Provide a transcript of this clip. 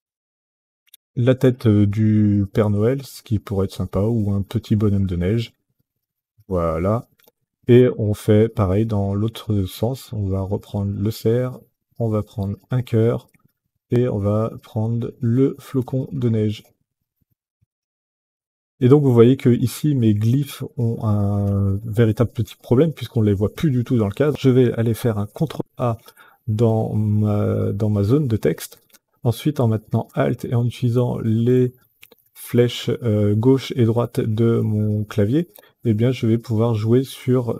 La tête, du Père Noël, ce qui pourrait être sympa, ou un petit bonhomme de neige. Voilà. Et on fait pareil dans l'autre sens. On va reprendre le cerf, on va prendre un cœur, et on va prendre le flocon de neige. Et donc vous voyez que ici mes glyphes ont un véritable petit problème, puisqu'on ne les voit plus du tout dans le cadre. Je vais aller faire un CTRL-A dans ma zone de texte. Ensuite, en maintenant Alt et en utilisant les flèches gauche et droite de mon clavier, eh bien, je vais pouvoir jouer sur